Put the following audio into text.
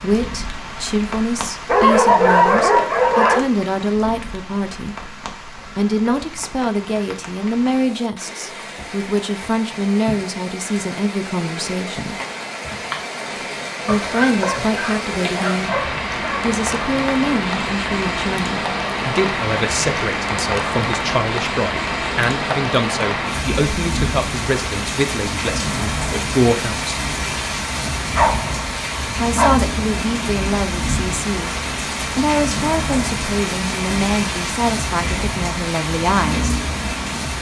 Wit, cheerfulness, ease of manners, attended our delightful party, and did not expel the gaiety and the merry jests with which a Frenchman knows how to season every conversation. My friend has quite captivated me. He is a superior man and truly charming. He did, however, separate himself from his childish bride, and, having done so, he openly took up his residence with Lady Blessington at Gore House. I saw that he was deeply in love with Cecile, and I was far from supposing him the man to be satisfied with looking at her lovely eyes.